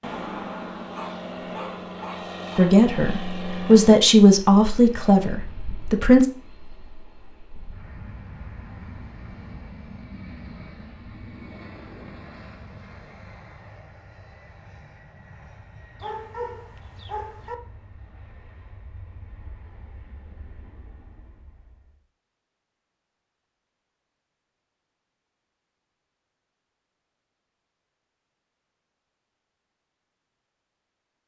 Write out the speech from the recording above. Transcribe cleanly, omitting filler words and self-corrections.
Forget her was that she was awfully clever. The prince